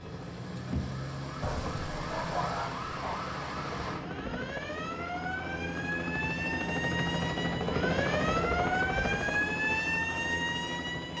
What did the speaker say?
(no speech)